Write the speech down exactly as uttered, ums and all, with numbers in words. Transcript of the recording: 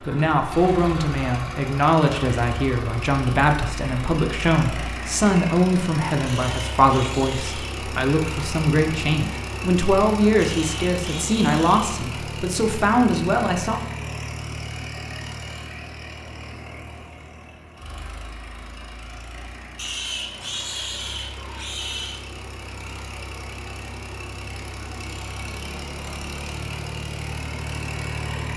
But now, full-grown to man, acknowledged as I hear by John the Baptist and in public shown, Son owned from heaven by his Father's voice, I looked for some great change. When twelve years he scarce had seen, I lost him, but so found as well I sought.